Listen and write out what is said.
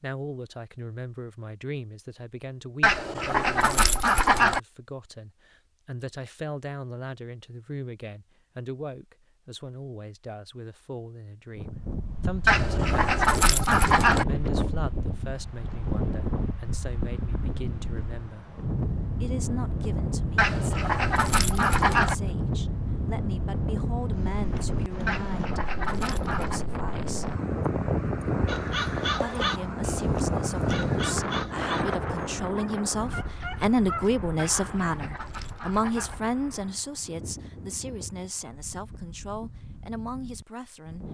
Now all that I can remember of my dream is that I began to weep for all the lives I had forgotten, and that I fell down the ladder into the room again, and awoke, as one always does with a fall in a dream. Sometimes it was a tremendous flood that first made me wonder, and so made me begin to remember. It is not given to me this age. Let me but behold man's pure mind, and that will suffice. But in him a seriousness of purpose, a habit of controlling himself, and an agreeableness of manner. Among his friends and associates, the seriousness and the self-control, and among his brethren,